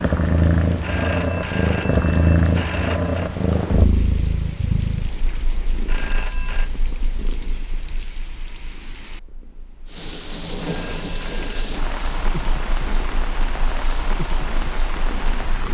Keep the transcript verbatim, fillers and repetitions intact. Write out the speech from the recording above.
(no speech)